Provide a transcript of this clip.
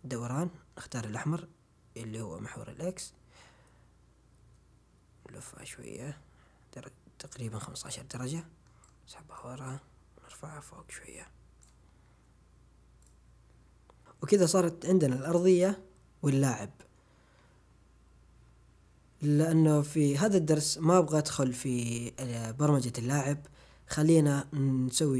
دوران، نختار الأحمر اللي هو محور الإكس، نلفها شوية تقريبا 15 درجة، نسحبها وراها ونرفعها فوق شوية. وكذا صارت عندنا الأرضية واللاعب. لأنه في هذا الدرس ما أبغى أدخل في برمجة اللاعب، خلينا نسوي